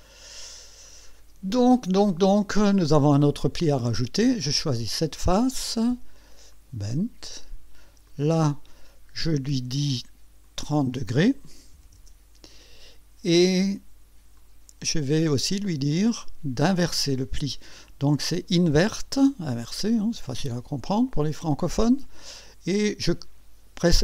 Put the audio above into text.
Donc, nous avons un autre pli à rajouter. Je choisis cette face, bent. Là, je lui dis 30 degrés. Et je vais aussi lui dire d'inverser le pli. Donc c'est invert, inversé, hein, c'est facile à comprendre pour les francophones. Et je